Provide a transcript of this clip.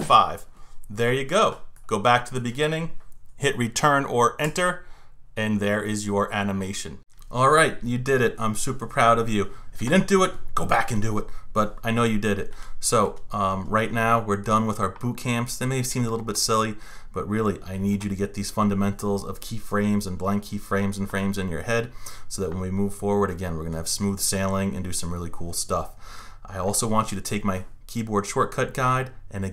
5. There you go. Go back to the beginning, hit return or enter, and there is your animation. All right, you did it. I'm super proud of you. If you didn't do it, go back and do it. But I know you did it. So right now we're done with our boot camps. They may have seemed a little bit silly, but really I need you to get these fundamentals of keyframes and blank keyframes and frames in your head so that when we move forward, again, we're going to have smooth sailing and do some really cool stuff. I also want you to take my keyboard shortcut guide and